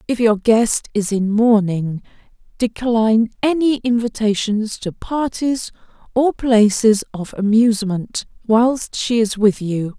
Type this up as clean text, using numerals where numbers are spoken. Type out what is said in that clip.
If your guest is in mourning, decline any invitations to parties or places of amusement whilst she is with you.